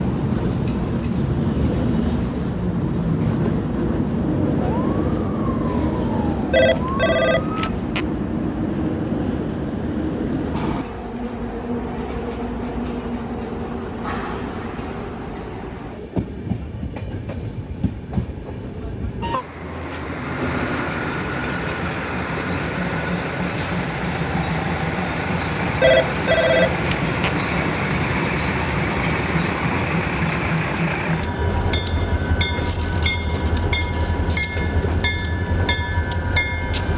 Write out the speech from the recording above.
(no speech)